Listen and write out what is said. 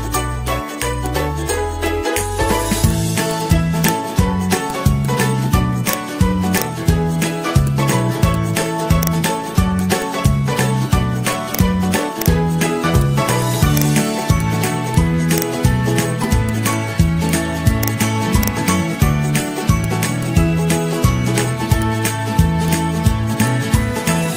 (no speech)